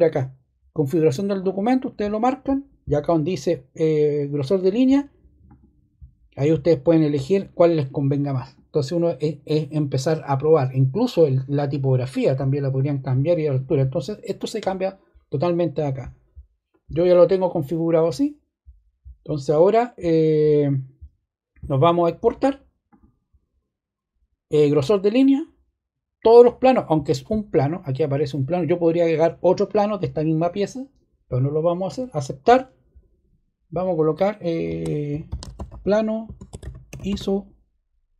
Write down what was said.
acá, configuración del documento, ustedes lo marcan, y acá donde dice grosor de línea, ahí ustedes pueden elegir cuál les convenga más. Entonces uno es empezar a probar. Incluso la tipografía también la podrían cambiar y la altura. Entonces esto se cambia totalmente acá. Yo ya lo tengo configurado así. Entonces ahora nos vamos a exportar. Grosor de línea. Todos los planos, aunque es un plano, aquí aparece un plano. Yo podría agregar otro plano de esta misma pieza, pero no lo vamos a hacer. Aceptar. Vamos a colocar plano ISO